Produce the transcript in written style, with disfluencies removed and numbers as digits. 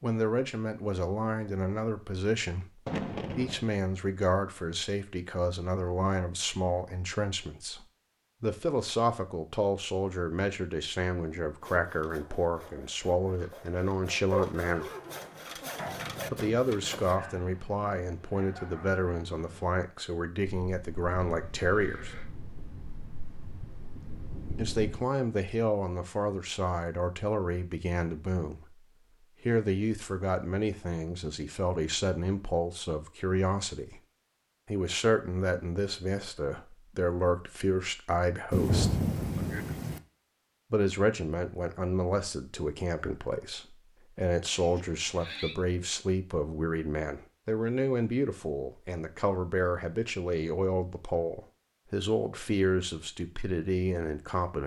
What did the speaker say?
When the regiment was aligned in another position, each man's regard for his safety caused another line of small entrenchments. The philosophical tall soldier measured a sandwich of cracker and pork and swallowed it in a nonchalant manner. But the others scoffed in reply and pointed to the veterans on the flanks who were digging at the ground like terriers. As they climbed the hill on the farther side, artillery began to boom. Here the youth forgot many things as he felt a sudden impulse of curiosity. He was certain that in this vista there lurked fierce-eyed hosts. But his regiment went unmolested to a camping place, and its soldiers slept the brave sleep of wearied men. They were new and beautiful, and the color-bearer habitually oiled the pole. His old fears of stupidity and incompetence